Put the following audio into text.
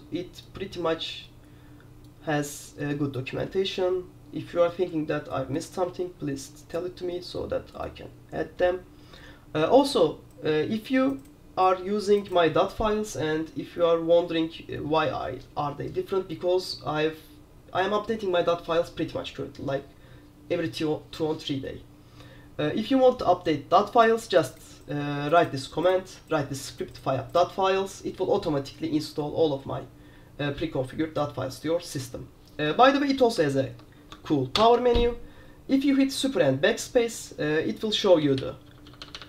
it pretty much has good documentation. If you are thinking that I've missed something, please tell it to me so that I can add them. Also, if you are using my .dot files and if you are wondering why are they different, because I am updating my .dot files pretty much currently, like every 2 or 3 days. If you want to update .dot files, just write this command, write this script via .dot files. It will automatically install all of my pre-configured .dot files to your system. By the way, it also has a cool power menu. If you hit Super and Backspace, it will show you the